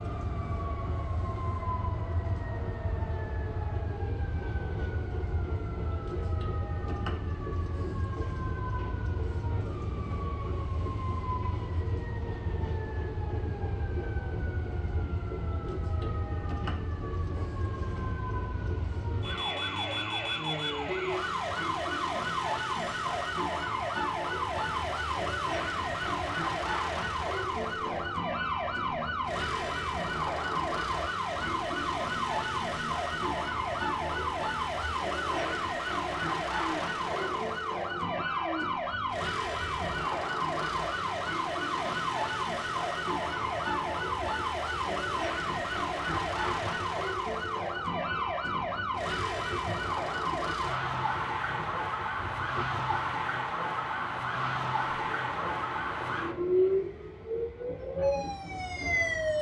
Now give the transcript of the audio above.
(no speech)